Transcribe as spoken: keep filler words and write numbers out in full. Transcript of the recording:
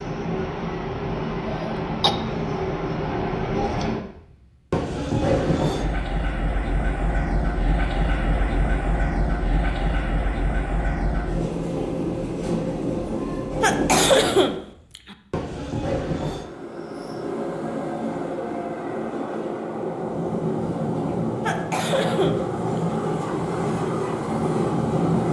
(no speech)